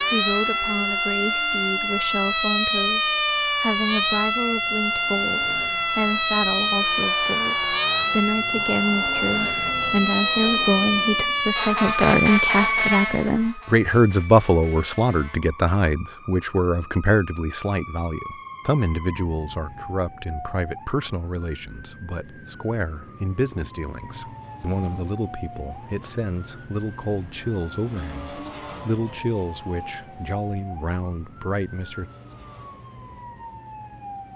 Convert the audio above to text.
He rode upon a grey steed with shell-formed hooves, having a bridle of linked gold, and a saddle also of gold. The knights again withdrew, and as they were going he took the second dart and cast it after them. Great herds of buffalo were slaughtered to get the hides, which were of comparatively slight value. Some individuals are corrupt in private personal relations, but square in business dealings. One of the little people, it sends little cold chills over him. Little chills which, jolly, round, bright Mr.